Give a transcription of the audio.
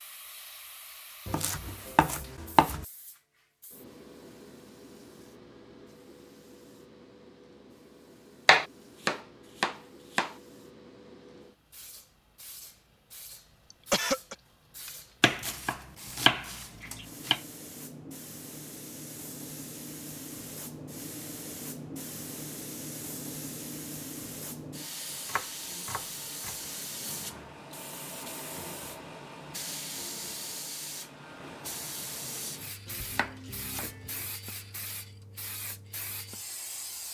(no speech)